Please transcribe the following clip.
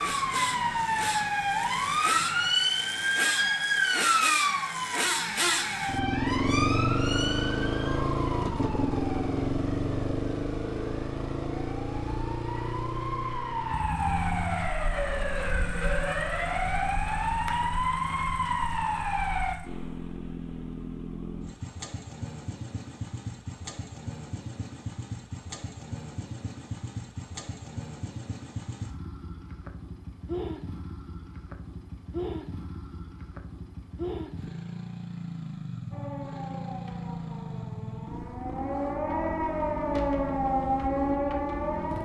(no speech)